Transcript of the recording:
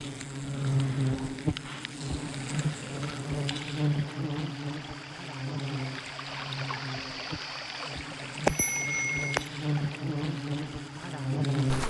(no speech)